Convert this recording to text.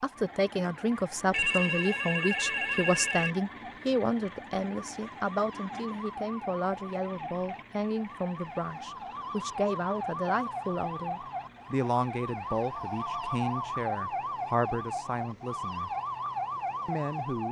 After taking a drink of sap from the leaf on which he was standing, he wandered aimlessly about until he came to a large yellow ball hanging from the branch, which gave out a delightful odor. The elongated bulk of each cane chair harbored a silent listener. Men who,